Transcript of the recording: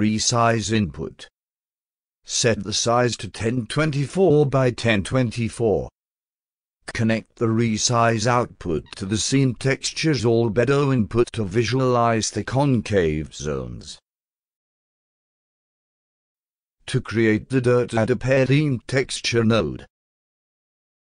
Resize input. Set the size to 1024 by 1024. Connect the resize output to the Scene Textures albedo input to visualize the concave zones. To create the dirt, add a pairing texture node.